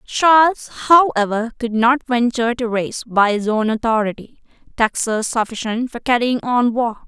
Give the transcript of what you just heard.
Charles, however, could not venture to race by his own authority, Texas sufficient for carrying on war.